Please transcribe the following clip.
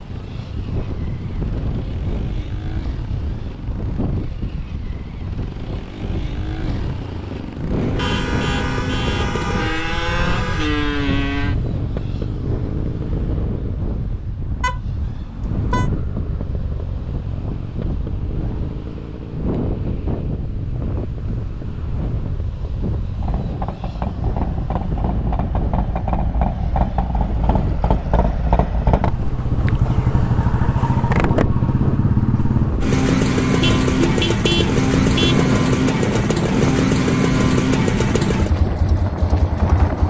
(no speech)